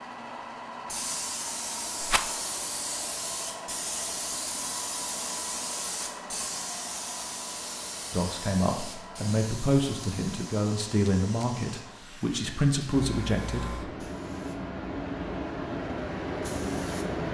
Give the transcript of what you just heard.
Dogs came up and made proposals to him to go and steal in the market, which his principals rejected.